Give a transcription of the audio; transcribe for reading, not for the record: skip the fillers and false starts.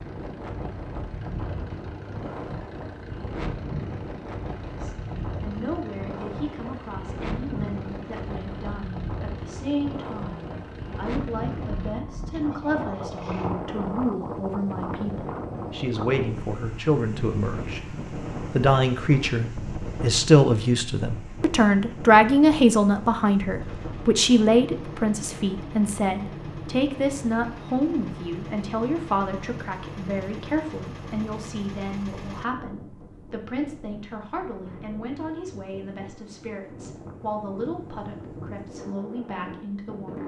And nowhere did he come across any linen that would have done. At the same time, I would like the best and cleverest of you to rule over my people. She is waiting for her children to emerge. The dying creature is still of use to them. Returned, dragging a hazelnut behind her, which she laid at the prince's feet and said, "Take this nut home with you and tell your father to crack it very carefully, and you'll see then what will happen." The prince thanked her heartily and went on his way in the best of spirits, while the little puddock crept slowly back into the water.